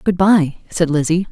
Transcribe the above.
"Goodbye," said Lizzie.